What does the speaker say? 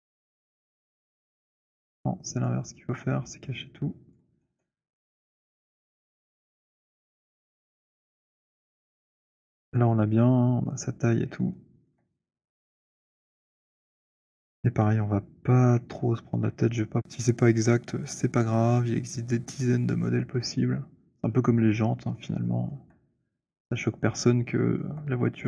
Non, c'est l'inverse qu'il faut faire, c'est cacher tout. Là on a bien, on a sa taille et tout. Et pareil, on va pas trop se prendre la tête, je vais pas... Si c'est pas exact, c'est pas grave, il existe des dizaines de modèles possibles. C'est un peu comme les jantes, hein, finalement. Ça choque personne que la voiture